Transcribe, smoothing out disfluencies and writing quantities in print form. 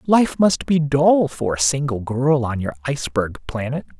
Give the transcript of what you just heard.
Life must be dull for a single girl on your iceberg planet.